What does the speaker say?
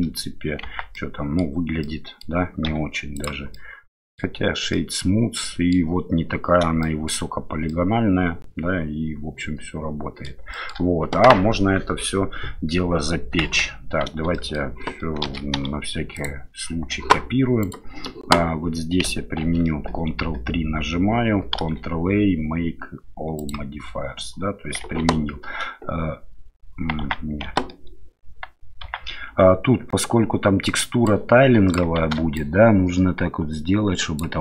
принципе, что там, ну, выглядит, да, не очень даже. Хотя Shade Smooth, и вот не такая она и высокополигональная, да, и в общем все работает. Вот, а можно это все дело запечь. Так, давайте все на всякий случай копируем. Вот здесь я применю Ctrl-3, нажимаю, Ctrl-A, Make All Modifiers, да, то есть применил. Тут, поскольку там текстура тайлинговая будет, да, нужно так вот сделать, чтобы там